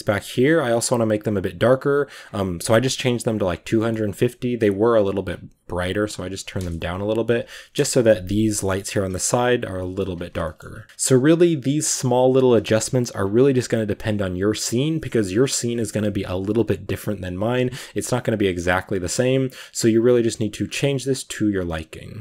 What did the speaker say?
Back here, I also want to make them a bit darker, so I just changed them to like 250. They were a little bit brighter, so I just turned them down a little bit, just so that these lights here on the side are a little bit darker. So really, these small little adjustments are really just going to depend on your scene, because your scene is going to be a little bit different than mine. It's not going to be exactly the same, so you really just need to change this to your liking.